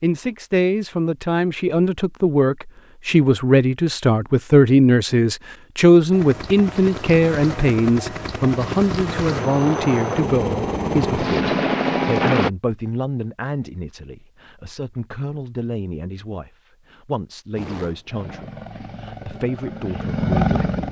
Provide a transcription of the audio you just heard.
In 6 days from the time she undertook the work, she was ready to start with 30 nurses, chosen with infinite care and pains from the hundreds who had volunteered to go. There were, both in London and in Italy, a certain Colonel Delaney and his wife, once Lady Rose Chantrey, the favourite daughter of Queen Elizabeth.